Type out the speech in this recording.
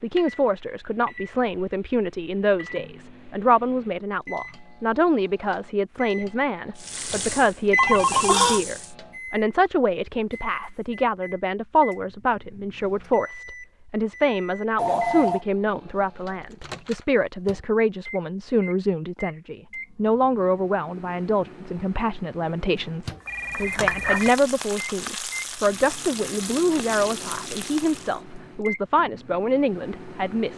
The king's foresters could not be slain with impunity in those days, and Robin was made an outlaw, not only because he had slain his man, but because he had killed the king's deer. And in such a way it came to pass that he gathered a band of followers about him in Sherwood Forest, and his fame as an outlaw soon became known throughout the land. The spirit of this courageous woman soon resumed its energy, no longer overwhelmed by indulgence and compassionate lamentations. His band had never before seen, for a gust of wind blew his arrow aside, and he himself, who was the finest bowman in England, had missed